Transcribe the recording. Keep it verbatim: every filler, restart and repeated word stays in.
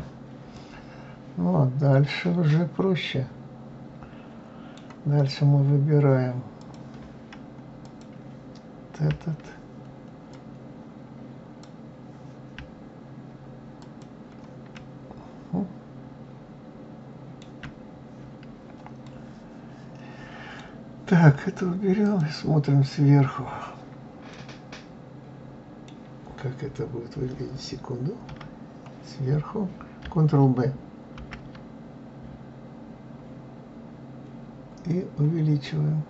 Вот, дальше уже проще. Дальше мы выбираем вот этот. Так, это уберем и смотрим сверху, как это будет выглядеть. Секунду. Сверху. контрол-бэ. И увеличиваем.